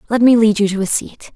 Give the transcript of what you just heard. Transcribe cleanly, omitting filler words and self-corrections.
Let me lead you to a seat.